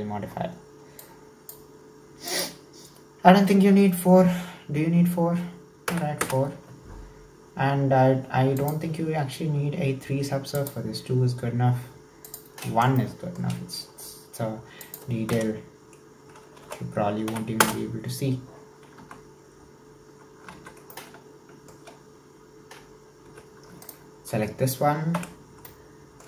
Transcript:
modifier. I don't think you need 4. Do you need 4? Alright, 4. And I don't think you actually need a 3 subsurfer. This 2 is good enough. 1 is good enough. It's a detail you probably won't even be able to see. Select this one.